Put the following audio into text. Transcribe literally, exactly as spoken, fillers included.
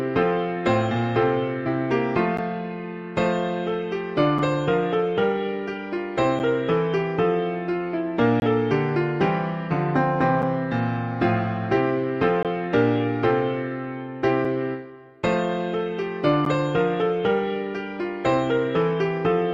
(no speech)